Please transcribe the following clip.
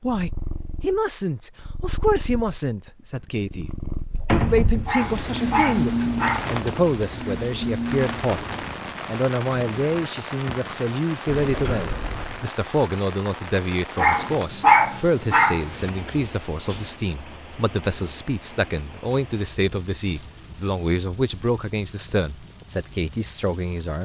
"Why, he mustn't! Of course he mustn't!" said Katy. "What made him think of such a thing?" In the coldest weather she appeared hot, and on a mild day she seemed absolutely ready to melt. Mr. Fogg, in order not to deviate from his course, furled his sails and increased the force of the steam, but the vessel's speed slackened owing to the state of the sea, the long waves of which broke against the stern, said Katy, stroking his arm.